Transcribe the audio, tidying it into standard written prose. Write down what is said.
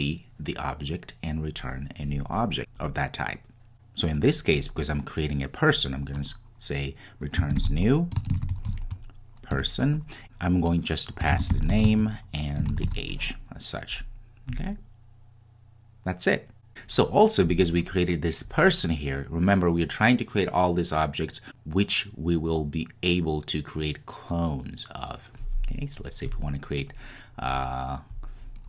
the object and return a new object of that type. So in this case, because I'm creating a person, I'm going to say returns new person. I'm going just to pass the name and the age as such. Okay, that's it. So also, because we created this person here, remember we're trying to create all these objects which we will be able to create clones of. Okay, so let's say if we want to create